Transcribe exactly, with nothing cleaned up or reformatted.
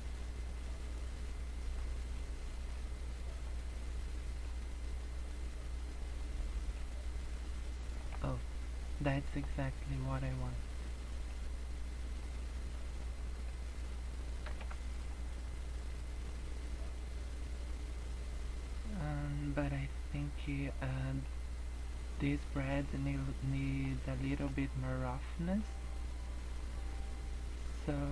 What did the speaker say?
Oh, that's exactly what I want. Um, but I think uh, this bread need, needs a little bit more roughness. So